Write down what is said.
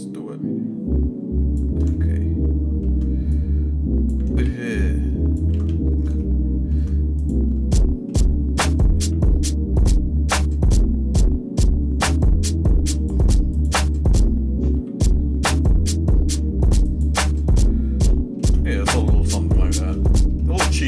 Let's do it. Okay. Yeah, it's a little something like that. A little cheap.